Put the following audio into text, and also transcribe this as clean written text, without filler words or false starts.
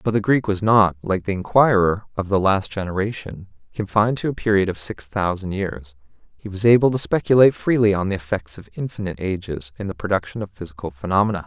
But the Greek was not, like the Inquirer of the last generation, confined to a period of 6,000 years. He was able to speculate freely on the effects of infinite ages in the production of physical phenomena.